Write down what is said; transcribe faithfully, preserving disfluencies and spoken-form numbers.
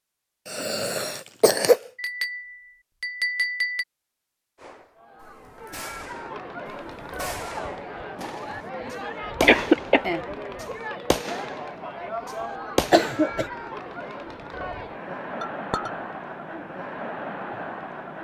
(no speech)